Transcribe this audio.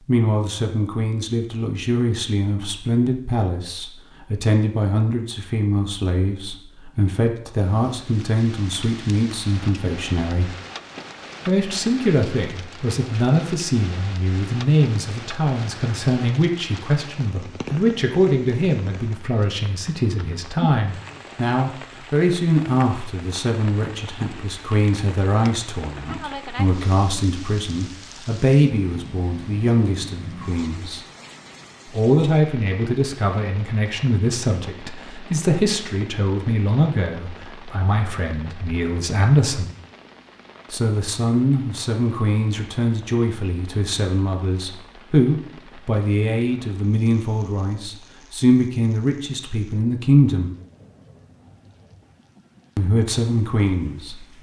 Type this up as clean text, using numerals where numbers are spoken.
Meanwhile, the 7 queens lived luxuriously in a splendid palace, attended by hundreds of female slaves, and fed to their heart's content on sweetmeats and confectionery. The most singular thing was that none of the seamen knew the names of the towns concerning which he questioned them, and which, according to him, had been flourishing cities in his time. Now, very soon after the 7 wretched hapless queens had their eyes torn out and were cast into prison, a baby was born to the youngest of the queens. All that I have been able to discover in connection with this subject is the history told me long ago by my friend Niels Andersen. So the son of 7 queens returns joyfully to his 7 mothers, who, by the aid of the millionfold rice, soon became the richest people in the kingdom. Who had 7 queens,